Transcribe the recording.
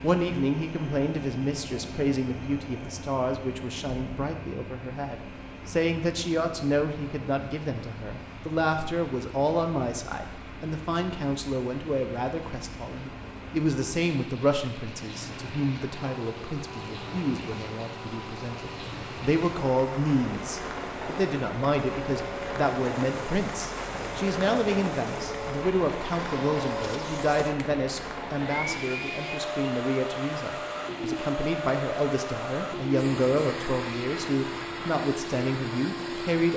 One evening he complained of his mistress praising the beauty of the stars which were shining brightly over her head, saying that she ought to know he could not give them to her. The laughter was all on my side, and the fine councillor went away rather crestfallen. It was the same with the Russian princes, to whom the title of prince was refused when they wanted to be presented. They were called Knights, but they did not mind it, because that word meant prince. She is now living in Venice, the widow of Count de Rosenberg, who died in Venice ambassador of the Empress Queen Maria Theresa. She was accompanied by her eldest daughter, a young girl of 12 years, who, notwithstanding her youth, carried